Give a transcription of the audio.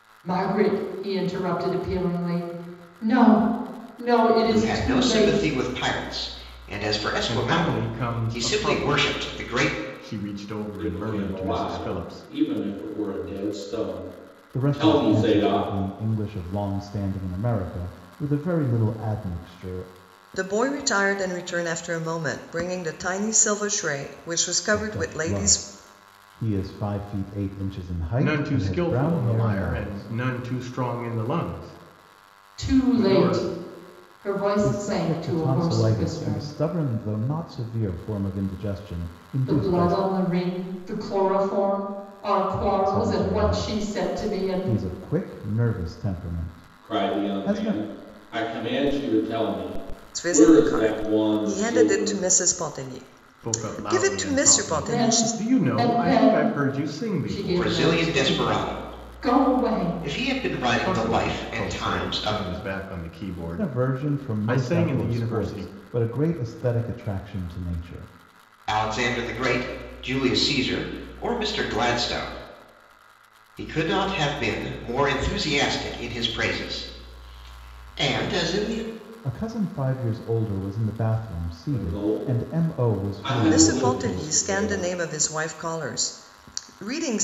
Margaret, he interrupted appealingly. No, it is too late. He had no sympathy with pirates, and as for Esquimalt, he simply worshipped the great... She reached over and murmured to Mrs. Phillips. Even if it were a dead stone. The rest of the English of long standing in America, with a very little admixture. The boy retired and returned after a moment, bringing the tiny silver tray, which was covered with ladies' He is 5 feet 8 inches in height. None too skillful in the lyre, and none too strong in the lungs. Too late. Her voice sank to a hoarse whisper. A stubborn, though not severe, form of indigestion. The blood on the ring, the chloroform, our quarrels, and what she said to me, and... He's a quick, nervous temperament. Cried the young man. I command you to tell me. Where is that one? He handed it to Mrs. Pontellier. Give it to Mr. Pontellier. Do you know, I think I've heard you sing before. Brazilian desperado. Go away. If he had been writing the life and times of his back on the keyboard. An aversion from I sang in the university, but a great aesthetic attraction to nature. Alexander the Great, Julius Caesar, or Mr. Gladstone. He could not have been more enthusiastic in his praises. And as in the... A cousin 5 years older was in the bathroom, seated, and M.O. was... Mr. Pontellier scanned the name of his wife callers. Reading